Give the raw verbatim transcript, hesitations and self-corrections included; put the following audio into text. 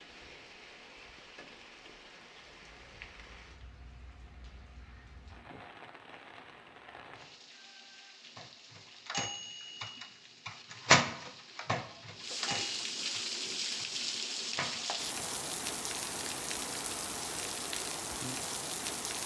(no speech)